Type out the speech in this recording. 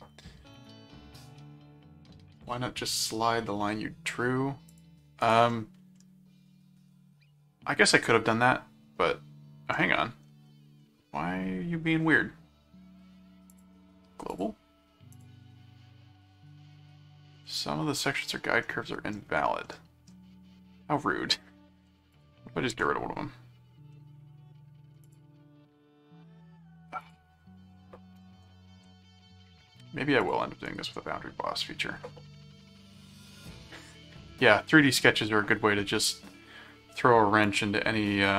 Why not just slide the line you drew? I guess I could have done that, but oh, hang on. Why are you being weird? Global? Some of the sections or guide curves are invalid. How rude. If I just get rid of one of them. Maybe I will end up doing this with a boundary boss feature. Yeah, 3D sketches are a good way to just throw a wrench into any